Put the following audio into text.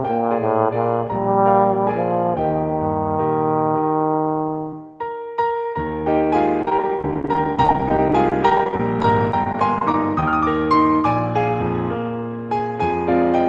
(no speech)